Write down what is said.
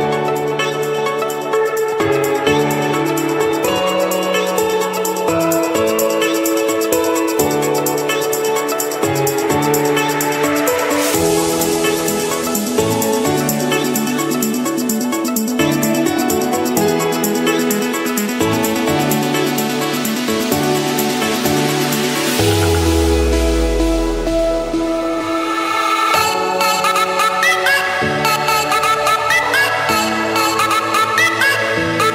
(no speech)